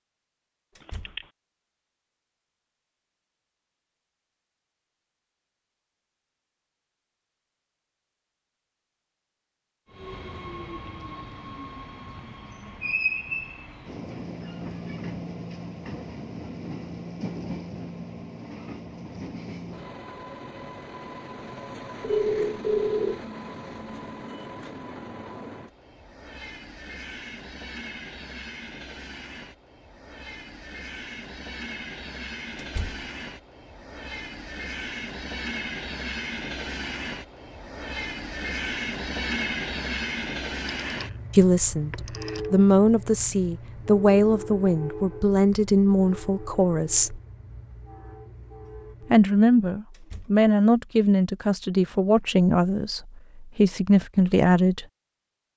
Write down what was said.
He listened. The moan of the sea, the wail of the wind were blended in mournful chorus. "And remember, men are not given into custody for watching others," he significantly added.